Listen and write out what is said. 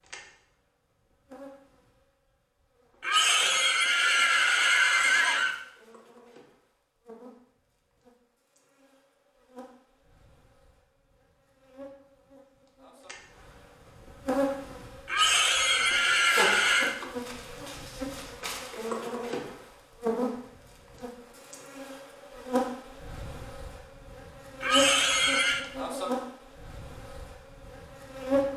(no speech)